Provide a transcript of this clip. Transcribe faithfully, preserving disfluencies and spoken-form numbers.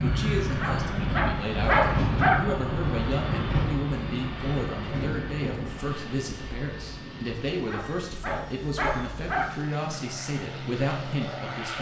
Lucia is impressed to be coming late hours. You overheard of a young and pretty woman being bored on the third day of her first visit to Paris. And if they were the first to fall, it was with an effect of curiosity sated, without hint of discomfort.